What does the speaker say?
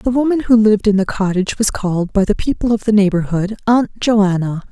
The woman who lived in the cottage was called by the people of the neighborhood Aunt Joanna.